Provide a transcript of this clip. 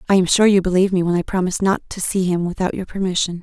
I am sure you believe me when I promise not to see him without your permission.